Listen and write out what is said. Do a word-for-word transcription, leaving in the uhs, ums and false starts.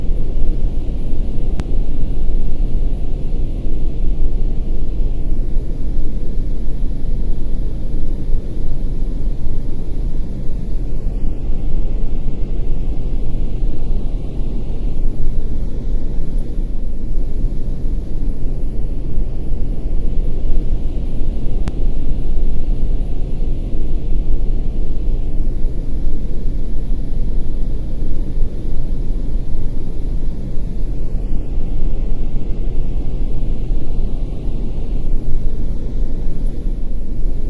(no speech)